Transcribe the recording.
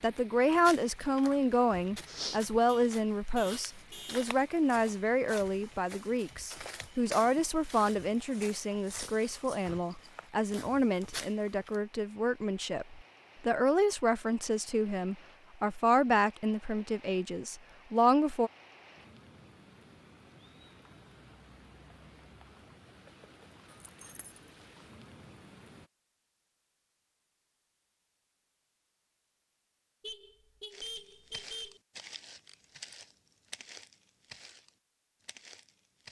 That the greyhound is comely in going, as well as in repose, was recognized very early by the Greeks, whose artists were fond of introducing this graceful animal as an ornament in their decorative workmanship. The earliest references to him are far back in the primitive ages, long before